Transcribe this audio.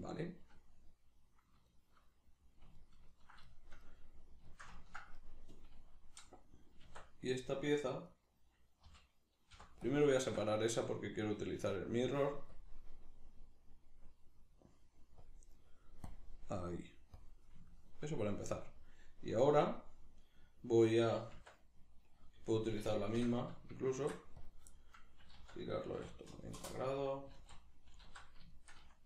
¿vale? Y esta pieza, primero voy a separar esa porque quiero utilizar el mirror. Ahí. Eso para empezar. Y ahora puedo utilizar la misma, incluso girarlo esto 90 grados.